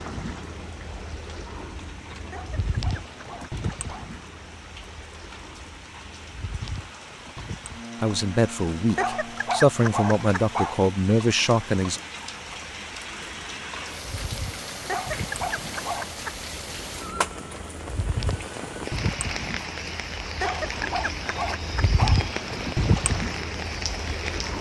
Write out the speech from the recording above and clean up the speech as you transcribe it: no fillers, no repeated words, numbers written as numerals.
I was in bed for a week, suffering from what my doctor called nervous shock and